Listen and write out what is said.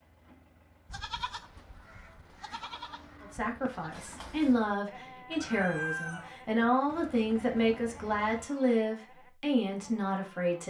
Sacrifice and love and heroism and all the things that make us glad to live and not afraid to